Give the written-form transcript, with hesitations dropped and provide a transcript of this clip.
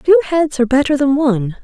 2 heads are better than 1.